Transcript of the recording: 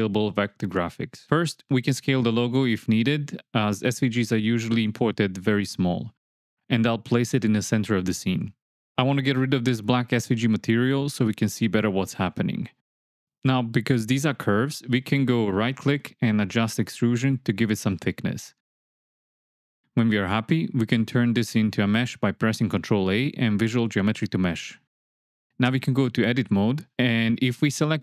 scalable vector graphics. First, we can scale the logo if needed, as SVGs are usually imported very small, and I'll place it in the center of the scene. I want to get rid of this black SVG material so we can see better what's happening. Now, because these are curves, we can go right-click and adjust extrusion to give it some thickness. When we are happy, we can turn this into a mesh by pressing Ctrl A and Visual Geometry to Mesh. Now we can go to Edit mode, and if we select